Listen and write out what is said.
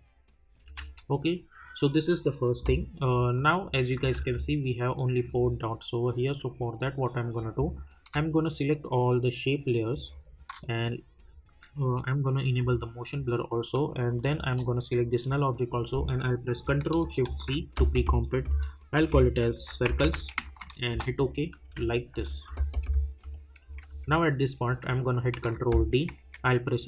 Okay, so this is the first thing. Now as you guys can see, we have only 4 dots over here. So for that, what I'm gonna do, I'm gonna select all the shape layers, and I'm gonna enable the motion blur also, and then I'm gonna select this null object also, and I'll press Ctrl+Shift+C to pre-comp it. I'll call it as circles and hit OK like this. Now at this point I'm gonna hit Ctrl+D. I'll press